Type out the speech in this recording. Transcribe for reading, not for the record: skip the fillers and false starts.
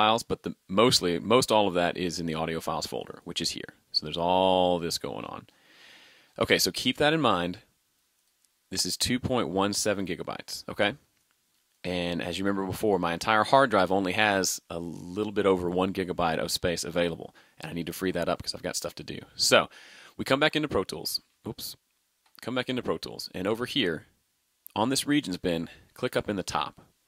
files, but most all of that is in the audio files folder, which is here. So there's all this going on. Okay, so keep that in mind. This is 2.17 gigabytes, okay? And as you remember before, my entire hard drive only has a little bit over 1 gigabyte of space available, and I need to free that up because I've got stuff to do. So we come back into Pro Tools. Oops. Come back into Pro Tools, and over here on this regions bin, click up in the top.